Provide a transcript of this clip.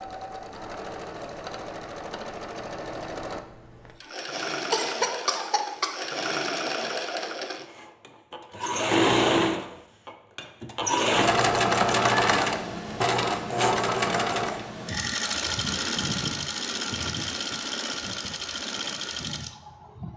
(no speech)